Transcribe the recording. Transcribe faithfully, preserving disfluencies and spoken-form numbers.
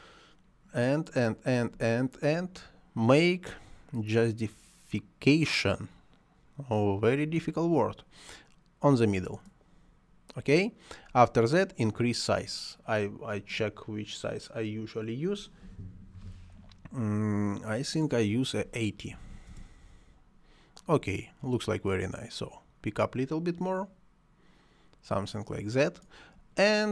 and and and and and make justification, oh, very difficult word, on the middle. Okay, after that increase size. I, I check which size I usually use. Mm, I think I use a eighty. Okay, looks like very nice. So pick up a little bit more, something like that, and